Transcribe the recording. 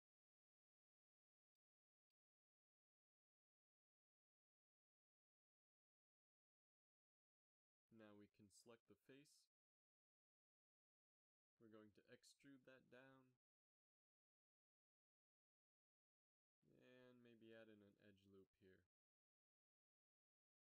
Now we can select the face. We're going to extrude that down. And maybe add in an edge loop here.